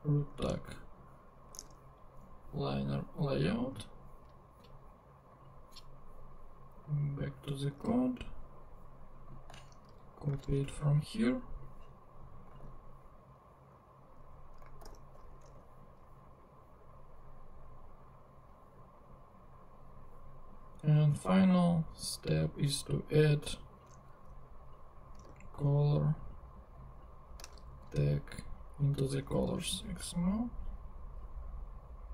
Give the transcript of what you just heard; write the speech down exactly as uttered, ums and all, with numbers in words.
Так. Liner layout. Back to the code. Copy it from here. And final step is to add color tag into the colors X M L.